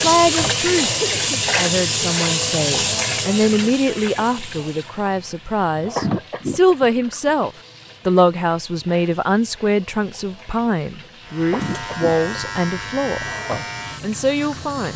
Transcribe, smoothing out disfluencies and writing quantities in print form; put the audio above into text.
flag of truce, I heard someone say, and then immediately after, with a cry of surprise, Silver himself! The log house was made of unsquared trunks of pine, roof, walls, and a floor. And so you'll find